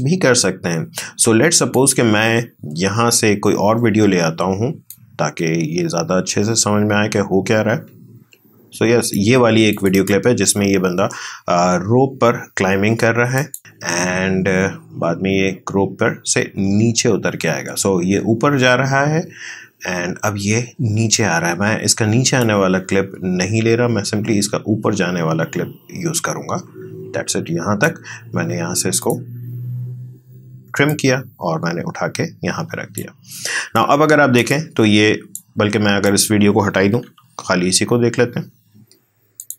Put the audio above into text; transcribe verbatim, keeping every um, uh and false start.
भी कर सकते हैं। सो लेट्स सपोज कि मैं यहाँ से कोई और वीडियो ले आता हूँ ताकि ये ज़्यादा अच्छे से समझ में आए कि हो क्या रहा है। सो so, यस yes, ये वाली एक वीडियो क्लिप है जिसमें ये बंदा रोप पर क्लाइंबिंग कर रहा है एंड बाद में ये रोप पर से नीचे उतर के आएगा। सो so, ये ऊपर जा रहा है एंड अब ये नीचे आ रहा है। मैं इसका नीचे आने वाला क्लिप नहीं ले रहा, मैं सिंपली इसका ऊपर जाने वाला क्लिप यूज़ करूँगा। That's it. यहाँ तक मैंने यहाँ से इसको ट्रिम किया और मैंने उठा के यहाँ पे रख दिया। नाउ अब अगर आप देखें तो ये, बल्कि मैं अगर इस वीडियो को हटाई दूँ, खाली इसी को देख लेते हैं।